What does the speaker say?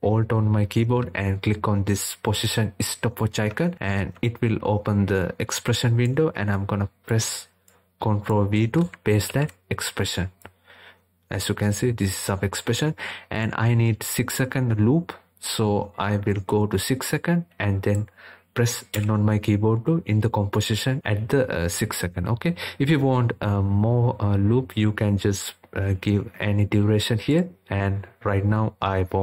Alt on my keyboard and click on this position stopwatch icon, and it will open the expression window, and I'm gonna press Ctrl V to paste that expression. As you can see, this is our expression, and I need 6-second loop, so I will go to 6 seconds and then press N on my keyboard to in the composition at the 6 second. Okay, if you want more loop, you can just give any duration here, and right now I want